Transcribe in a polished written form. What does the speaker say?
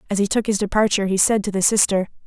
As he took his departure, he said to the sister,